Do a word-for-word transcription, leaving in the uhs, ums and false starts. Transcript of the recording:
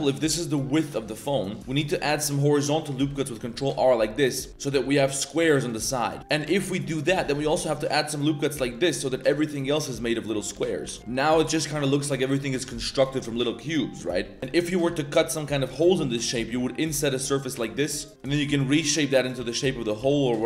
If this is the width of the phone, we need to add some horizontal loop cuts with control R like this, so that we have squares on the side. And if we do that, then we also have to add some loop cuts like this, so that everything else is made of little squares. Now it just kind of looks like everything is constructed from little cubes, right? And if you were to cut some kind of holes in this shape, you would inset a surface like this, and then you can reshape that into the shape of the hole or